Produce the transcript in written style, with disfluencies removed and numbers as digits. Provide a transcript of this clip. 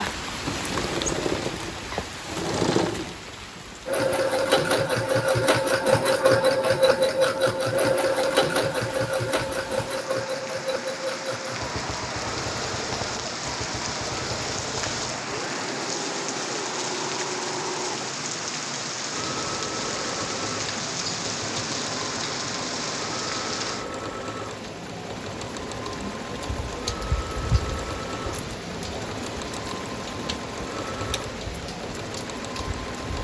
(no speech)